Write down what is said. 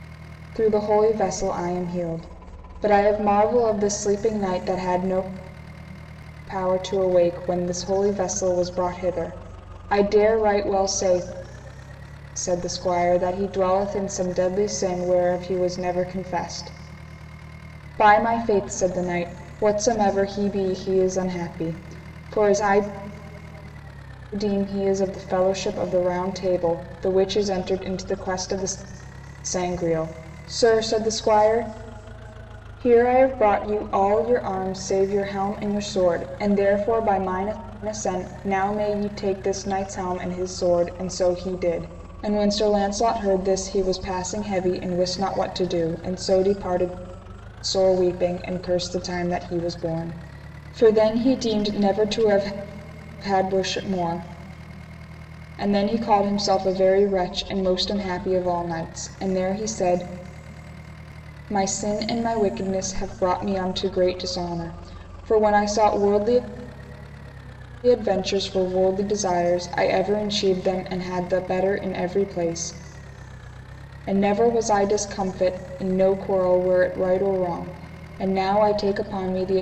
Through the holy vessel I am healed. But I have marvel of this sleeping knight that had no power to awake when this holy vessel was brought hither. I dare right well say, said the squire, that he dwelleth in some deadly sin whereof he was never confessed. By my faith, said the knight, whatsoever he be, he is unhappy. For as I deem he is of the fellowship of the Round Table, the which is entered into the quest of the Sangreal. Sir, said the squire, here I have brought you all your arms save your helm and your sword, and therefore by mine assent now may ye take this knight's helm and his sword, and so he did. And when Sir Launcelot heard this, he was passing heavy, and wist not what to do, and so departed sore weeping, and cursed the time that he was born. For then he deemed never to have had worship more. And then he called himself a very wretch, and most unhappy of all knights. And there he said, my sin and my wickedness have brought me unto great dishonour. For when I sought worldly adventures for worldly desires, I ever achieved them, and had the better in every place. And never was I discomfit in no quarrel, were it right or wrong. And now I take upon me the